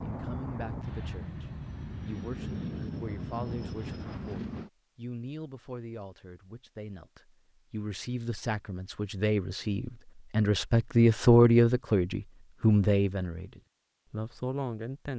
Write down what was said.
and coming back to the church. You worship where your fathers worshipped before you. You kneel before the altar at which they knelt. You receive the sacraments which they received, and respect the authority of the clergy, whom they venerated. Love so long and tender.